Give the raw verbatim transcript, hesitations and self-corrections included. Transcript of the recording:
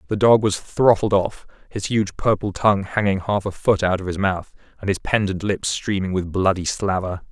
The dog was throttled off, his huge purple tongue hanging half a foot out of his mouth, and his pendant lips streaming with bloody slaver.